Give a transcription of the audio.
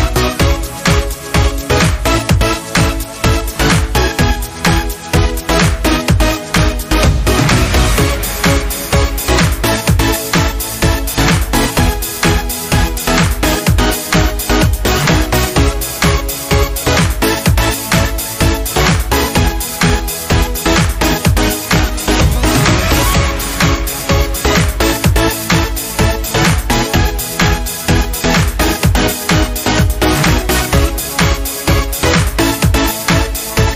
(no speech)